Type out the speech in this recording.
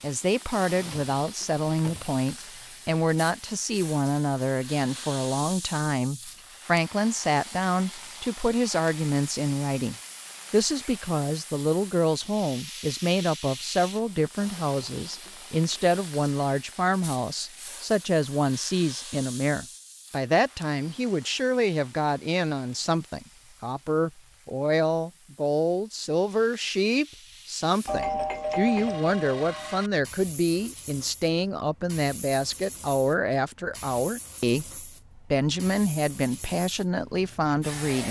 as they parted without settling the point and were not to see one another again for a long time, Franklin sat down to put his arguments in writing. This is because the little girl's home is made up of several different houses instead of one large farmhouse, such as one sees in a mirror. By that time, he would surely have got in on something. Copper, oil, gold, silver, sheep, something. Do you wonder what fun there could be in staying up in that basket hour after hour? Benjamin had been passionately fond of reading.